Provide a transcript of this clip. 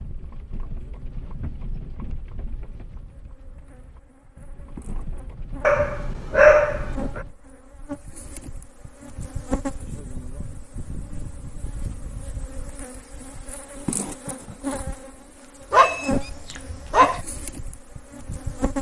(no speech)